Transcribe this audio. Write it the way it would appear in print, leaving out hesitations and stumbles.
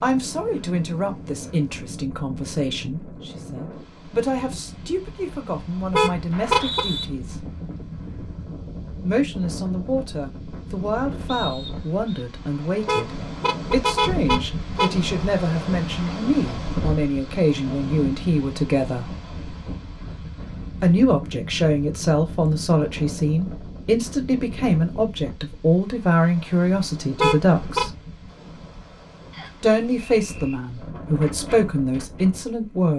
"I'm sorry to interrupt this interesting conversation," she said, "but I have stupidly forgotten one of my domestic duties." Motionless on the water, the wild fowl wondered and waited. It's strange that he should never have mentioned me on any occasion when you and he were together. A new object showing itself on the solitary scene instantly became an object of all-devouring curiosity to the ducks. Darnley faced the man who had spoken those insolent words.